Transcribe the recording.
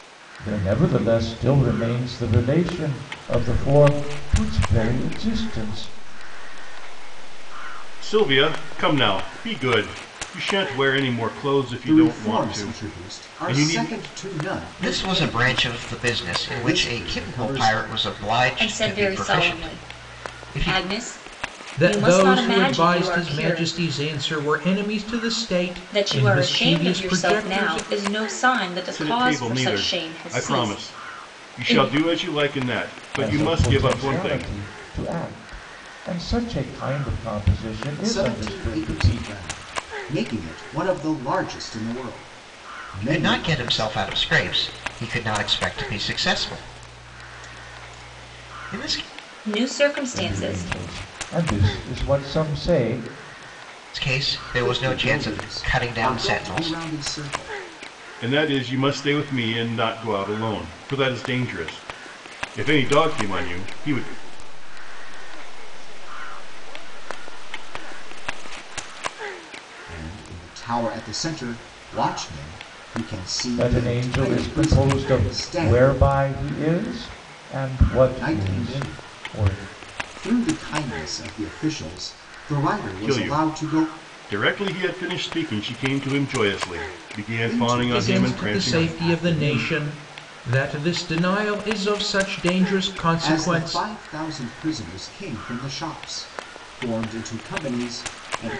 There nevertheless still remains the relation of the form to its very existence. Sylvia, come now, be good. You shan't wear any more clothes if you don't want to. And you second to none. This was a branch of the business in which a kidney pirate was obliged to be proficient. Agnes, that those who advised His Majesty's answer were enemies to the state, that you are ashamed of yourself now is no sign that the cause for such shame has ceased. I promise. You shall do as you like in that, but you must give up one thing. To act. And such a kind of composition is understood to be making it one of the largest in the world. He could not get himself out of scrapes. He could not expect to be successful. In this new circumstances. And this is what some say. In this case, there was no chance of cutting down sentinels. And that is, you must stay with me and not go out alone, for that is dangerous. If any dog came on you, he would... Tower at the center, watchmen, you can see that an angel is composed of whereby he is and what he is. Through the kindness of the officials, the rider was allowed to go. Directly he had finished speaking, she came to him joyously, began fawning on him and prancing. The safety of the nation, that this denial is of such dangerous consequence. As the 5,000 prisoners came from the shops, formed into companies, and